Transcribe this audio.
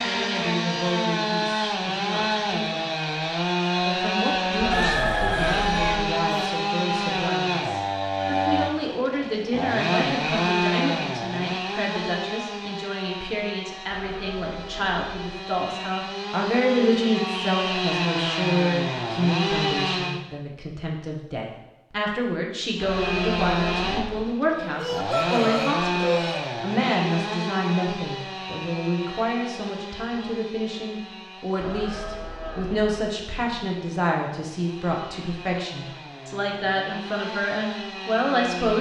If we only ordered the dinner and wasn't coming dine with me tonight, cried the Duchess, enjoying a period to everything like a child with his doll's house. Our very religion itself has no surer human foundation than the contempt of death. Afterwards, she go over the Bible to people in the workhouse or in hospitals. A man must design nothing that will require so much time to the finishing, or at least with no such passionate desire to see it brought to perfection. It's like that in front of her, and, well, I suppose